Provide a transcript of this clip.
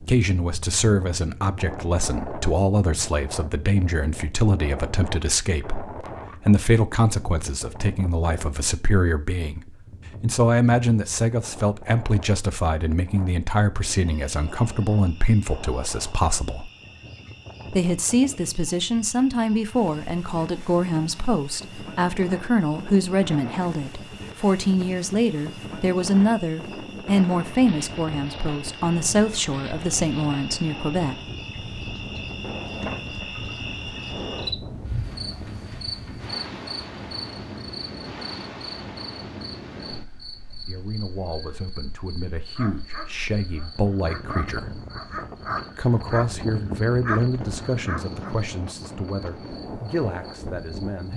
occasion was to serve as an object lesson to all other slaves of the danger and futility of attempted escape, and the fatal consequences of taking the life of a superior being. And so I imagine that Sagoths felt amply justified in making the entire proceeding as uncomfortable and painful to us as possible. They had seized this position some time before and called it Gorham's Post, after the colonel whose regiment held it. 14 years later, there was another and more famous Gorham's Post on the south shore of the St. Lawrence near Quebec. The arena wall was open to admit a huge, shaggy, bull-like creature. Come across here varied learned discussions of the questions as to whether Gilax, that is men,